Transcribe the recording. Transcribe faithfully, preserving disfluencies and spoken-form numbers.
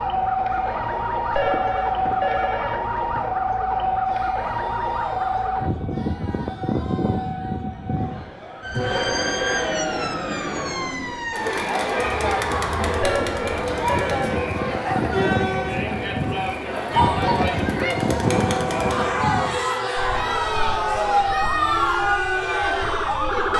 (no speech)